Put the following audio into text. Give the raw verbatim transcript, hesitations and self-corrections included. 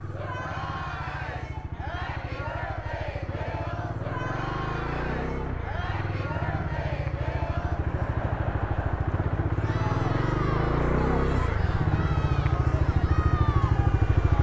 (no speech)